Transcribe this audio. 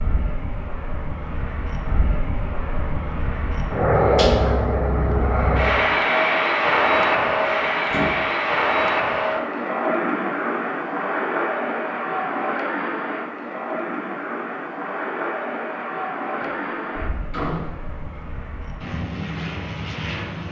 (no speech)